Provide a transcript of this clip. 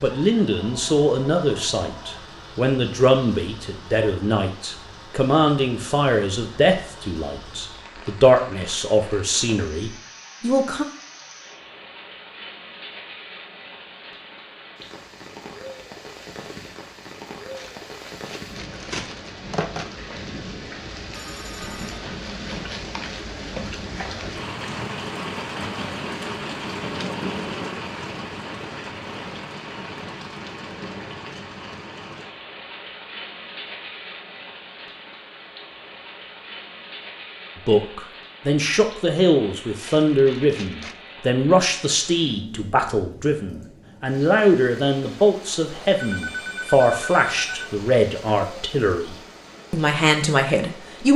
But Lyndon saw another sight, when the drum beat at dead of night, commanding fires of death to light the darkness of her scenery. You will come. Buck then shook the hills with thunder riven, then rushed the steed to battle driven, and louder than the bolts of heaven far flashed the red artillery. My hand to my head.